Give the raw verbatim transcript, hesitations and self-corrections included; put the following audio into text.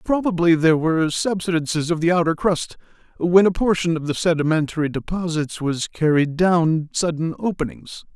Probably there were subsidences of the outer crust. When a portion of the sedimentary deposits was carried down, sudden openings